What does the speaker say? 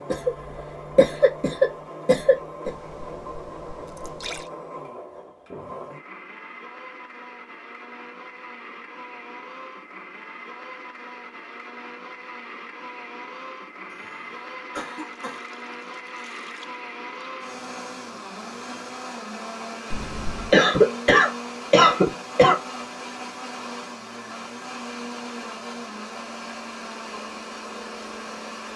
(no speech)